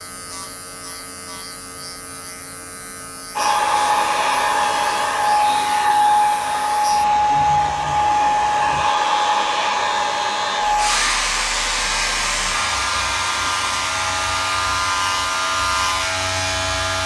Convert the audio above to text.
(no speech)